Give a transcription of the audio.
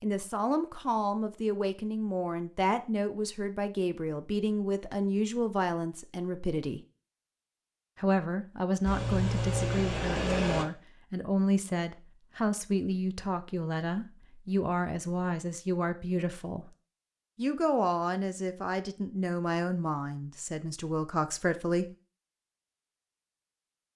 In the solemn calm of the awakening morn, that note was heard by Gabriel, beating with unusual violence and rapidity. However, I was not going to disagree with her any more, and only said, "How sweetly you talk, Yoletta. You are as wise as you are beautiful." "You go on as if I didn't know my own mind," said Mr. Wilcox fretfully.